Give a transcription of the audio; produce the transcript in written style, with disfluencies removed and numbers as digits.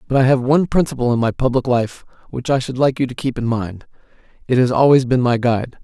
But I have one principle in my public life which I should like you to keep in mind. It has always been my guide.